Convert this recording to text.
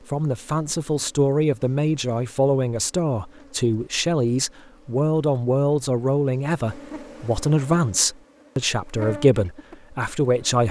From the fanciful story of the Magi following a star to Shelley's "World on worlds are rolling ever," what an advance! The chapter of Gibbon, after which I